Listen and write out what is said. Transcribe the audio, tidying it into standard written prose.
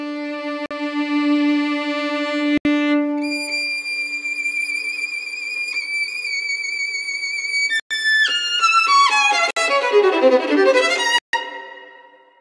(no speech)